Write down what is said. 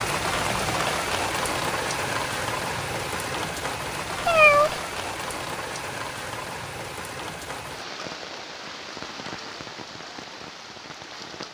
(no speech)